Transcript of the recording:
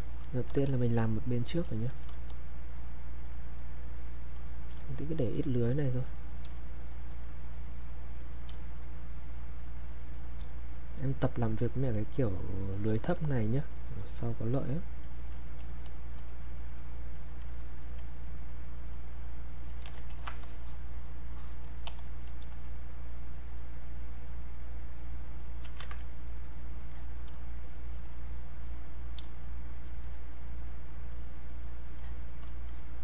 Đầu tiên là mình làm một bên trước rồi nhé. Mình cứ để ít lưới này thôi. Em tập làm việc với cái kiểu lưới thấp này nhé, sau có lợi ấy.